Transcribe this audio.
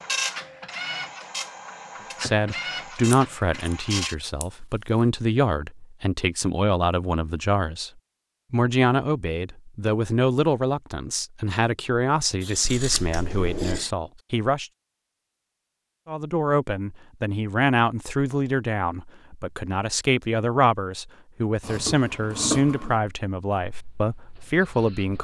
said, "Do not fret and tease yourself, but go into the yard, and take some oil out of one of the jars." Morgiana obeyed, though with no little reluctance, and had a curiosity to see this man who ate no salt. He rushed, saw the door open, then he ran out and threw the leader down, but could not escape the other robbers, who with their scimitars soon deprived him of life. Fearful of being